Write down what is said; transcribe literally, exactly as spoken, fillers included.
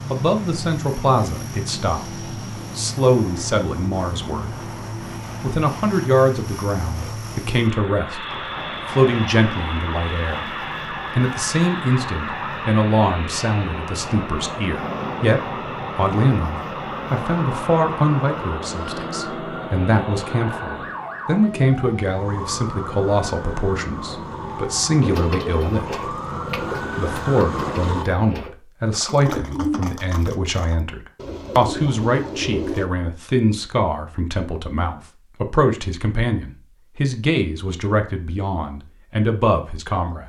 Above the central plaza, it stopped, slowly settling Marsward. Within a hundred yards of the ground, it came to rest, floating gently in the light air. And at the same instant, an alarm sounded at the sleeper's ear. Yet, oddly enough, I found a far unlikelier substance, and that was camphor. Then we came to a gallery of simply colossal proportions, but singularly ill-lit. The floor flowed downward at a slight angle from the end at which I entered, across whose right cheek there ran a thin scar from temple to mouth. Approached his companion. His gaze was directed beyond and above his comrade.